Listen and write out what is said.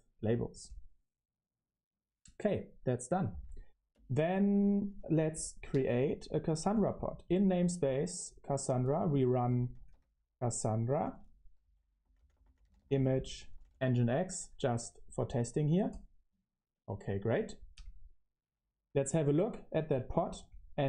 labels. Okay, that's done. Then let's create a Cassandra pod. In namespace Cassandra, we run Cassandra image nginx just for testing here. Okay, great. Let's have a look at that pod.